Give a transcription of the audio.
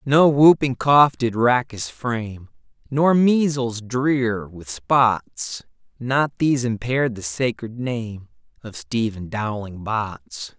No whooping cough did rack his frame, nor measles drear with spots. Not these impaired the sacred name of Stephen Dowling Botts.